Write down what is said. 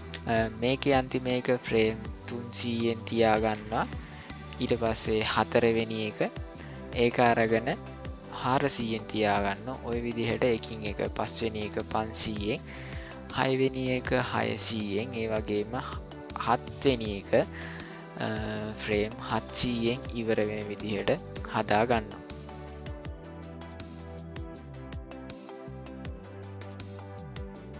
මේක අන්තිමේක ෆ්‍රේම් 300න් තියාගන්නවා. ඊට පස්සේ 4 වෙනි එක ඒක අරගෙන 400න් තියාගන්න. ওই විදිහට එකින් එක 5 වෙනි එක 500න් 6 වෙනි එක 600න් ඒ වගේම 7 වෙනි එක ෆ්‍රේම් 700න් ඉවර වෙන විදිහට හදා ගන්නවා.